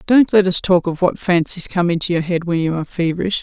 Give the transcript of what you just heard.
Don't let us talk of what fancies come into your head when you are feverish.